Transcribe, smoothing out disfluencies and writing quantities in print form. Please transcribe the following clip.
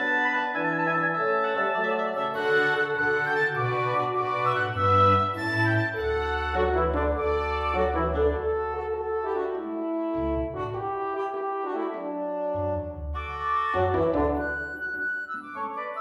(no speech)